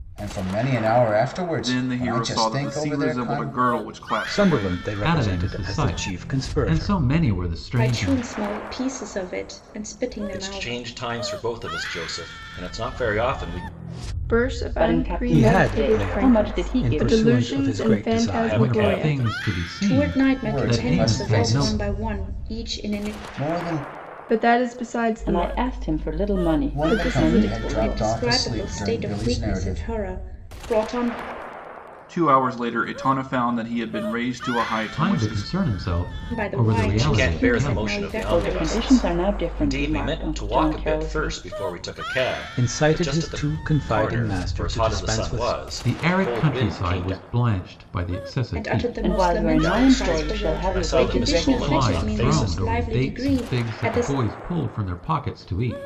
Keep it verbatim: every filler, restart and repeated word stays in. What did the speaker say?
And for many an hour afterwards, then the hero saw that the sea resembled a girdle which clasped Sunderland they represented as the chief conspirator. And so many were the strangers. I chewing small pieces of it and spitting them it's out. It's changed times for both of us, Joseph, and it's not very often we... Bursts of unpremeditated How much did he give? The delusions and phantasmagoria. Things to be seen. Toward night met the tenants of us one by one, each in an... More than... But that is besides the And I asked him for little money. One but this is an indescribable state of weakness and horror brought on... Two hours later, Etana found that he had been raised to a height... Time to concern himself by the over the reality. She can't bear the motion of the omnibus. The conditions are now different. Indeed, we meant to walk a bit first before we took a cab. Incited his too confiding master to dispense with was. The arid countryside was blanched by the excessive heat. And while you are now employed, you shall have your wages regularly. Flies frowned over dates and figs that the boys pulled from their pockets to eat.